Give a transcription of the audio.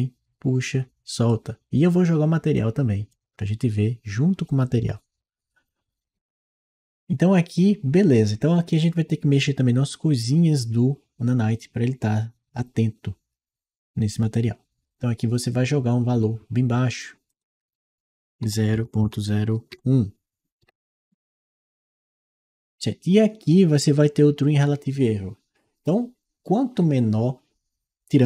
puxa, solta. E eu vou jogar o material também, para a gente ver junto com o material. Então aqui, beleza. Então aqui a gente vai ter que mexer também nas coisinhas do Nanite para ele estar atento nesse material. Então aqui você vai jogar um valor bem baixo, 0.01. Certo? E aqui você vai ter o True in Relative Error. Então, quanto menor,